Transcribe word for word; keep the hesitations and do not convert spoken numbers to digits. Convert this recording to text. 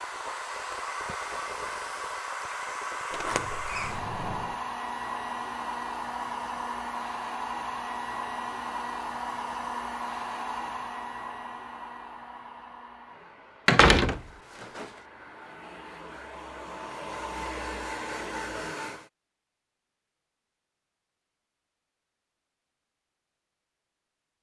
(no speech)